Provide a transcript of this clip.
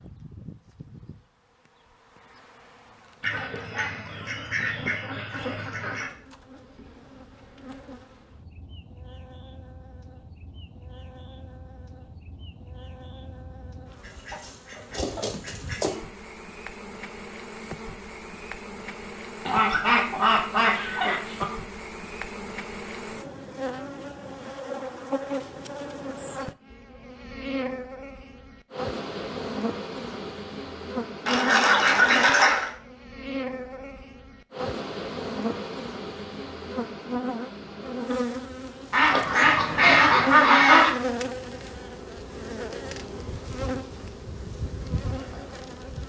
(no speech)